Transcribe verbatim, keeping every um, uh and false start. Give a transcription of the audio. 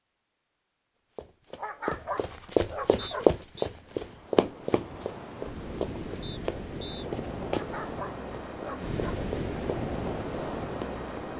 (no speech)